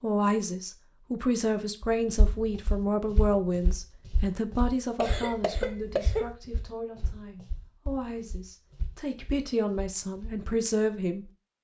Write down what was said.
O Isis, who preservest grains of wheat from rebel whirlwinds, and the bodies of our fathers from the destructive toil of time, O Isis, take pity on my son, and preserve him!